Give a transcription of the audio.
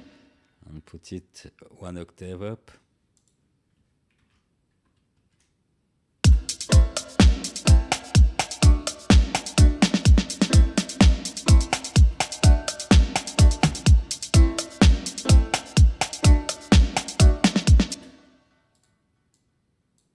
and put it 1 octave up.